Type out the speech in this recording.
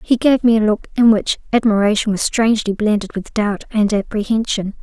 He gave me a look in which admiration was strangely blended with doubt and apprehension.